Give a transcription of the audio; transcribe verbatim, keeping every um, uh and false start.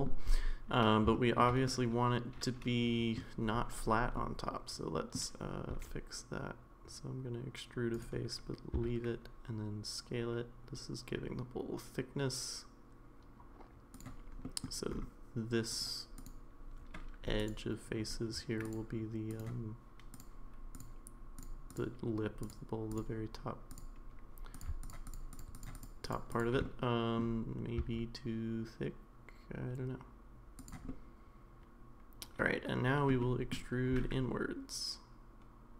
Um, but we obviously want it to be not flat on top, so let's uh, fix that. So I'm going to extrude a face, but leave it and then scale it. This is giving the bowl thickness. So this edge of faces here will be the um, the lip of the bowl, the very top top part of it. Um, maybe too thick, I don't know. Alright, and now we will extrude inwards.